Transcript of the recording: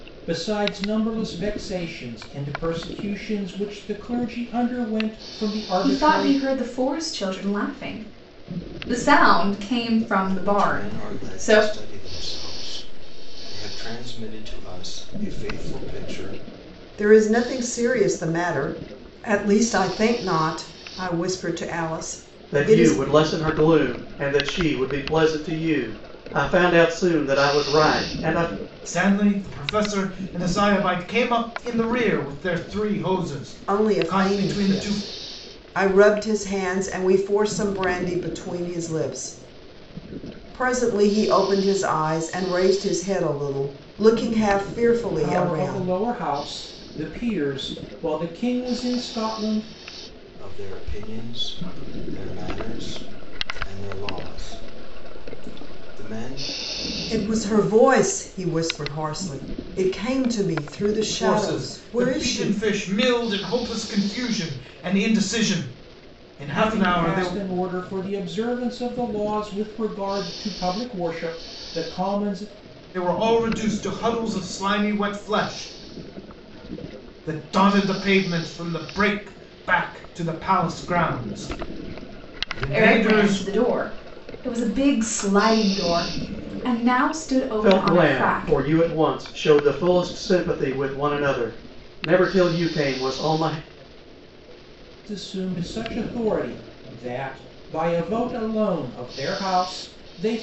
Besides numberless vexations and persecutions which the clergy underwent from the arbitrary... He thought he heard the forest children laughing. The sound came from the barn. So... study this house and have transmitted to us a faithful picture. There is nothing serious the matter. At least I think not, I whispered to Alice. That you would lessen her gloom, and that she would be pleasant to you. I found out soon that I was right, and Stanley, the professor, and the Zyobite came up in the rear with their 3 hoses. Only a faint between the 2. I rubbed his hands, and we forced some brandy between his lips. Presently he opened his eyes and raised his head a little, looking half fearfully around. Of the lower house, the peers, while the king was in Scotland, of their opinions, their manners, and their laws. The men... It was her voice, he whispered hoarsely. It came to me through the shadows. Where is she? The fish milled in hopeless confusion and indecision. In half an hour they passed an order for the observance of the laws with regard to public worship. The commons... They were all reduced to huddles of slimy wet flesh that dotted the pavement from the break back to the palace grounds. Eric ran to the door. It was a big sliding door, and now stood open on a crack. For you at once showed the fullest sympathy with one another. Never till you came was all my... assumed such authority that, by a vote alone of their house,